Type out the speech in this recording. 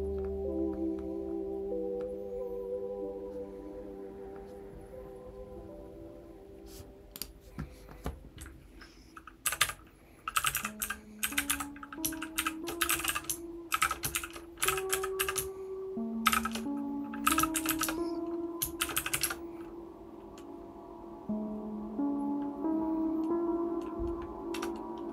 (no speech)